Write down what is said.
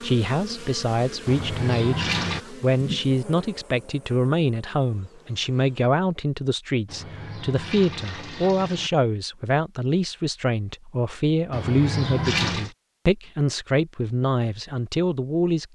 She has, besides, reached an age when she is not expected to remain at home, and she may go out into the streets, to the theatre or other shows without the least restraint or fear of losing her dignity. Pick and scrape with knives until the wall is